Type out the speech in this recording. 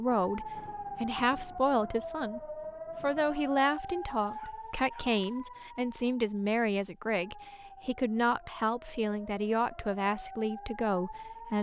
road, and half spoilt his fun. For though he laughed and talked, cut canes, and seemed as merry as a grig, he could not help feeling that he ought to have asked leave to go,